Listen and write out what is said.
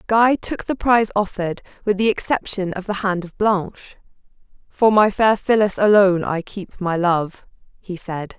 Guy took the prize offered, with the exception of the hand of Blanche. "For my fair Phyllis alone I keep my love," he said.